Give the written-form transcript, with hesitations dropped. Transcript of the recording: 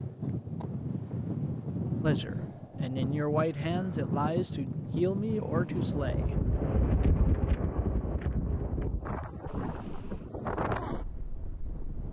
pleasure, and in your white hands it lies to heal me or to slay.